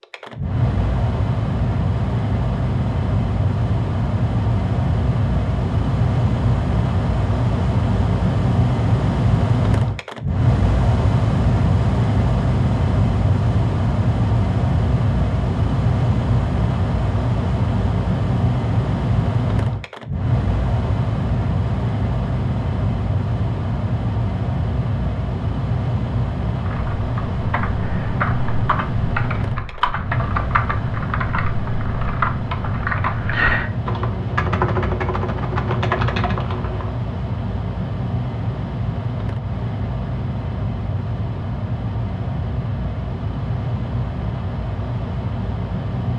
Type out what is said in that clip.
(no speech)